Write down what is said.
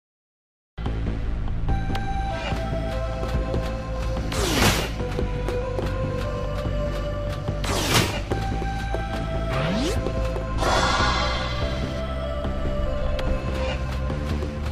(no speech)